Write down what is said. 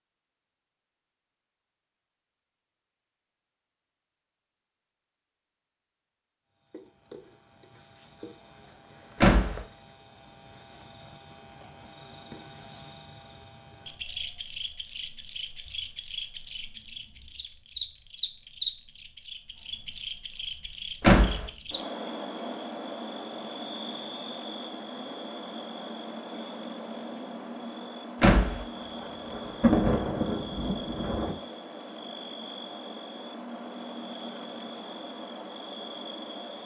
(no speech)